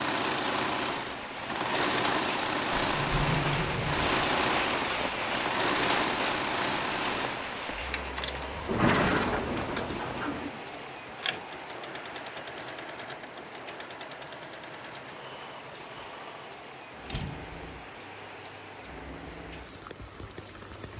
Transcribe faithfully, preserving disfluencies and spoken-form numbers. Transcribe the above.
(no speech)